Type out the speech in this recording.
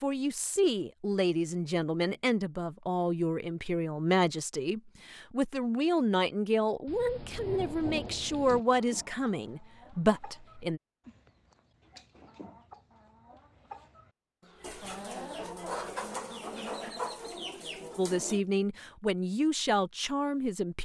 For you see, ladies and gentlemen, and above all your imperial majesty, with the real nightingale, one can never make sure what is coming, but in this evening, when you shall charm his imperial